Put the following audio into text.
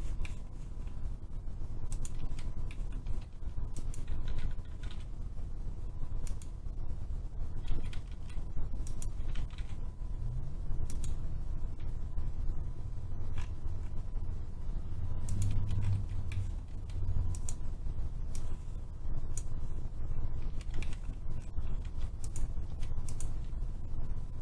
(no speech)